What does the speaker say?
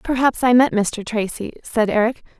"Perhaps I met Mr. Tracy," said Eric,